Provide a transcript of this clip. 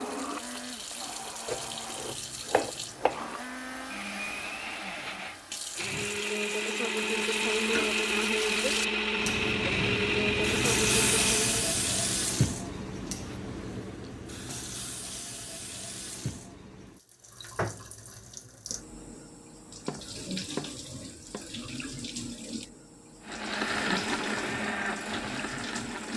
(no speech)